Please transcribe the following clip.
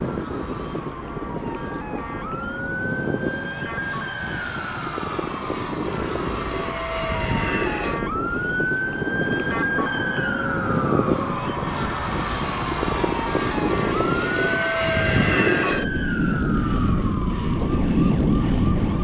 (no speech)